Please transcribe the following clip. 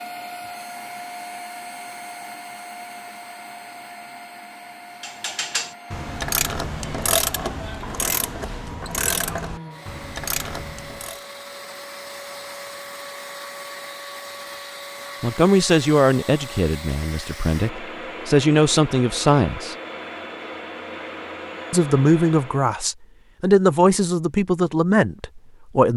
Montgomery says you are an educated man, Mr. Prendick. Says you know something of science. Of the moving of grass, and in the voices of the people that lament, or in